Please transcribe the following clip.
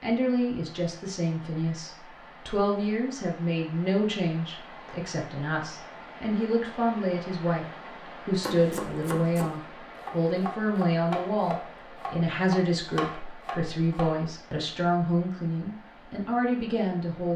Enderly is just the same, Phineas. 12 years have made no change, except in us. And he looked fondly at his wife, who stood a little way off, holding firmly on the wall, in a hazardous group, her 3 boys, at a strong home cleaning, and already began to hold